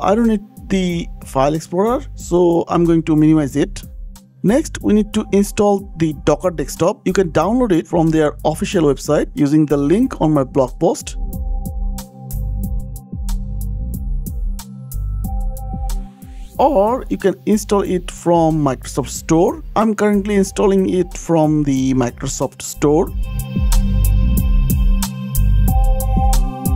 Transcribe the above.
I don't need the file explorer, so I'm going to minimize it. Next, we need to install the Docker Desktop. You can download it from their official website using the link on my blog post. Or you can install it from Microsoft Store. I'm currently installing it from the Microsoft Store.